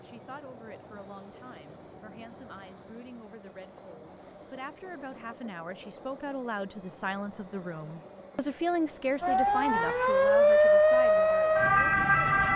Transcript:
She thought over it for a long time, her handsome eyes brooding over the red coals. But after about half an hour, she spoke out aloud to the silence of the room. It was a feeling scarcely defined enough to allow her to decide whether